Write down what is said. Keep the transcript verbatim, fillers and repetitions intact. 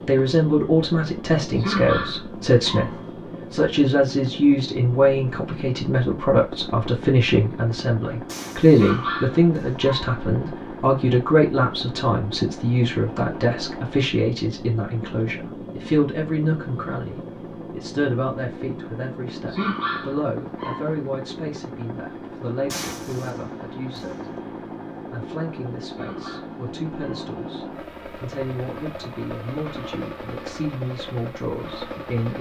They resembled automatic testing scales, said Smith, such as, as is used in weighing complicated metal products after finishing and assembling. Clearly, the thing that had just happened argued a great lapse of time since the user of that desk officiated in that enclosure. It filled every nook and cranny. It stirred about their feet with every step. Below, a very wide space had been left for the labour of whoever had used it, and flanking this space were two pedestals containing what looked to be a multitude of exceedingly small drawers in